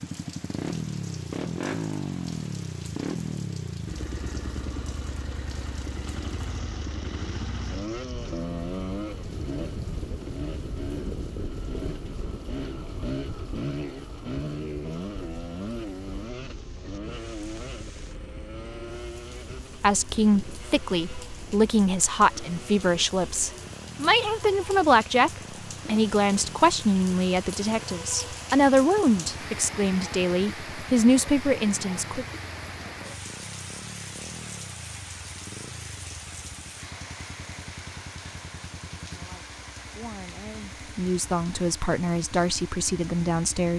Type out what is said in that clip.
asked King thickly, licking his hot and feverish lips. Might have been from a blackjack. And he glanced questioningly at the detectives. Another wound, exclaimed Daly, his newspaper instincts quickly. Mused Thong to his partner as Darcy preceded them downstairs.